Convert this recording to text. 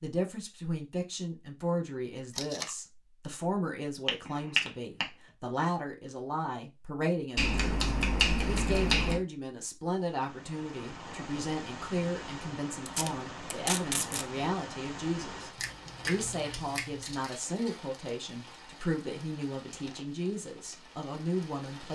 The difference between fiction and forgery is this. The former is what it claims to be. The latter is a lie parading as a truth. This gave the clergyman a splendid opportunity to present in clear and convincing form the evidence for the reality of Jesus. We say Paul gives not a single quotation to prove that he knew of a teaching Jesus, of a new woman